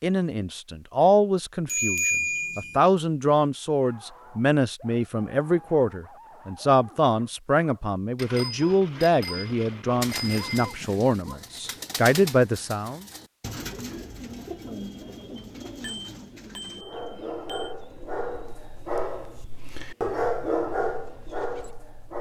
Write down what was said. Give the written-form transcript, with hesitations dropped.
In an instant, all was confusion. 1,000 drawn swords menaced me from every quarter, and Sabthon sprang upon me with a jeweled dagger he had drawn from his nuptial ornaments. Guided by the sound,